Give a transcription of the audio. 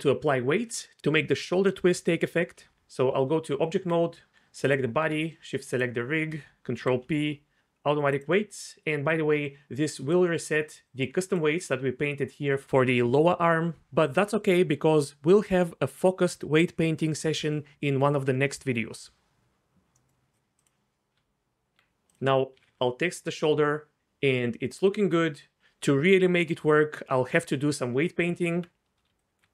to apply weights to make the shoulder twist take effect. So I'll go to object mode, select the body, shift select the rig, Control P, automatic weights. And by the way, this will reset the custom weights that we painted here for the lower arm, but that's okay because we'll have a focused weight painting session in one of the next videos. Now I'll test the shoulder and it's looking good. To really make it work, I'll have to do some weight painting.